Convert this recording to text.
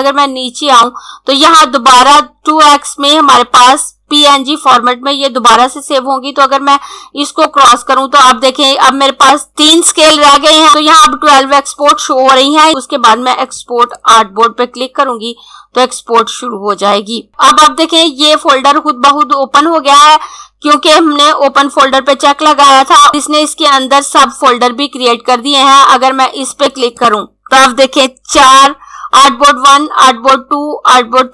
अगर मैं नीचे आऊं तो यहाँ दोबारा 2x में हमारे पास PNG फॉर्मेट में ये दोबारा से सेव होंगी। तो अगर मैं इसको क्रॉस करूं तो आप देखें अब मेरे पास 3 स्केल रह गए हैं। तो यहाँ अब 12 एक्सपोर्ट शो हो रही हैं। उसके बाद मैं एक्सपोर्ट आर्टबोर्ड पे क्लिक करूंगी तो एक्सपोर्ट शुरू हो जाएगी। अब आप देखें ये फोल्डर खुद ब खुद ओपन हो गया है क्योंकि हमने ओपन फोल्डर पे चेक लगाया था। इसने इसके अंदर सब फोल्डर भी क्रिएट कर दिए हैं। अगर मैं इस पे क्लिक करूं तो आप देखें 4 आर्टबोर्ड 1, आर्टबोर्ड 2, आर्टबोर्ड